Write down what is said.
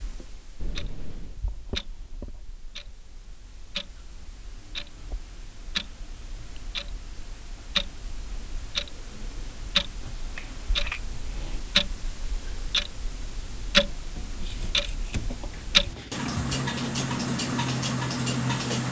(no speech)